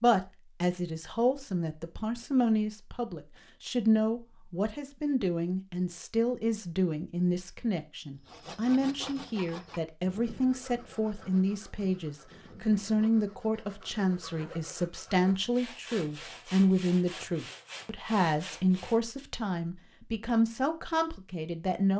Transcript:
but as it is wholesome that the parsimonious public should know what has been doing and still is doing in this connection, I mention here that everything set forth in these pages concerning the Court of Chancery is substantially true and within the truth. It has, in course of time, become so complicated that no